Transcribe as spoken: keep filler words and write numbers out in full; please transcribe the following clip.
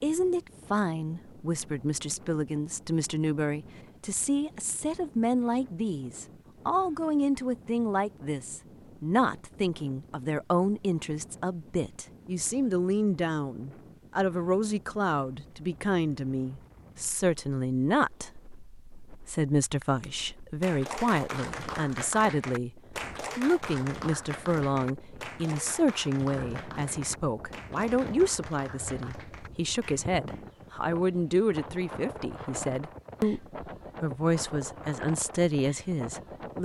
"Isn't it fine," whispered Mister Spillikins to Mister Newberry, "to see a set of men like these, all going into a thing like this, not thinking of their own interests a bit?" "You seem to lean down out of a rosy cloud to be kind to me." "Certainly not," said Mister Fyshe, very quietly and decidedly, looking at Mister Furlong in a searching way as he spoke. "Why don't you supply the city?" He shook his head. "I wouldn't do it at three fifty," he said. Her voice was as unsteady as his.